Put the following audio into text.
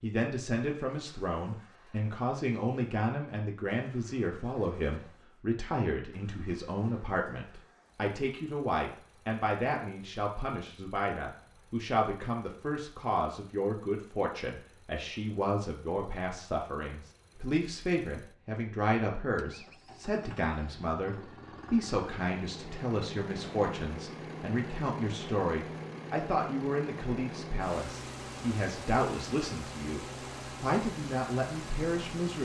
He then descended from his throne, and causing only Ghanem and the Grand Vizier follow him, retired into his own apartment. I take you to wife, and by that means shall punish Zubaydah, who shall become the first cause of your good fortune, as she was of your past sufferings. Khalif's favorite, having dried up hers, said to Ghanem's mother, Be so kind as to tell us your misfortunes, and recount your story. I thought you were in the Caliph's palace. He has doubtless listened to you. Why did you not let me perish miserably?